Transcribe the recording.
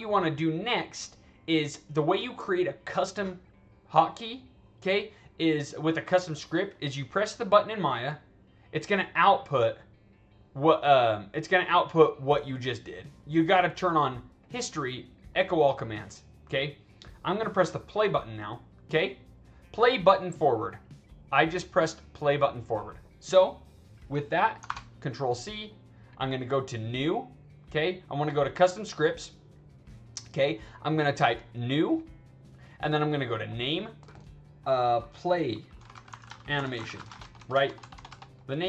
you want to do next is the way you create a custom hotkey, okay, is with a custom script, is you press the button in Maya, it's going to output what you just did. You got to turn on history, echo all commands, okay? I'm going to press the play button now, okay? Play button forward. I just pressed play button forward. So with that, Control C, I'm going to go to new, okay? I want to go to custom scripts, okay? I'm going to type new, and then I'm going to go to name, play animation, right?